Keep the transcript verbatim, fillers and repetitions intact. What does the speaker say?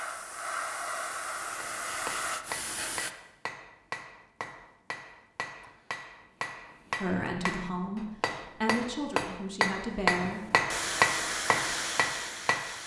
Her entered the home, and the children whom she had to bear